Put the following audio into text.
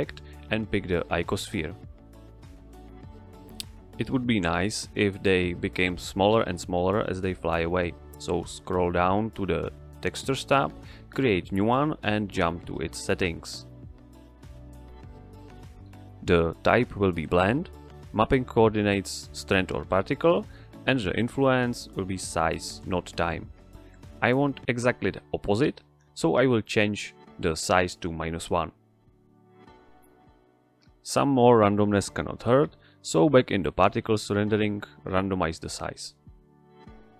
and pick the icosphere. It would be nice if they became smaller and smaller as they fly away. So scroll down to the Textures tab, create new one and jump to its settings. The type will be blend, mapping coordinates strand or particle, and the influence will be size, not time. I want exactly the opposite, so I will change the size to -1. Some more randomness cannot hurt, so back in the particles rendering, randomize the size.